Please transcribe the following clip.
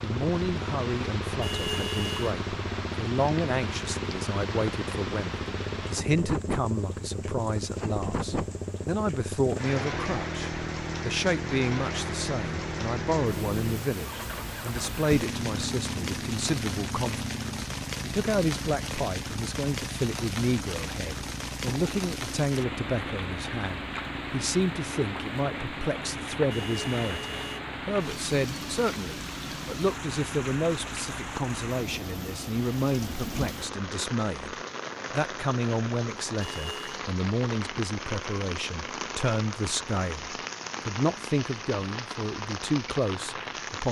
The morning hurry and flutter had been great, for long and anxiously as I had waited for Wemmick, his hint had come like a surprise at last. Then I bethought me of a crutch, the shape being much the same, and I borrowed one in the village, and displayed it to my sister with considerable confidence. He took out his black pipe and was going to fill it with negro head, when looking at the tangle of tobacco in his hand, he seemed to think it might perplex the thread of his narrative. Herbert said, "Certainly," but looked as if there were no specific consolation in this, and he remained perplexed and dismayed. That coming on Wemmick's letter, and the morning's busy preparation, turned the scale. Could not think of going, for it would be too close